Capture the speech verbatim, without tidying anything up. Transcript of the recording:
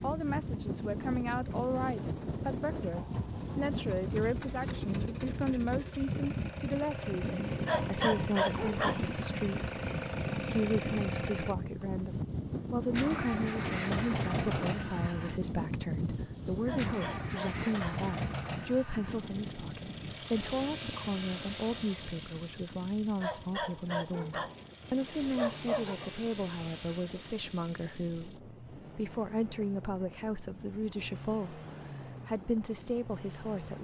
All the messages were coming out all right, but backwards. Naturally the reproduction would be from the most recent to the less recent. As he was now out of contact with the streets, he recommenced his walk at random. While the newcomer was warming himself before the fire with his back turned, the worthy host, Jacqueline Labarre, drew a pencil from his pocket, then tore off the corner of an old newspaper which was lying on a small table near the window. One of the men seated at the table, however, was a fishmonger who, before entering the public house of the Rue de Chaffaut, had been to stable his horse at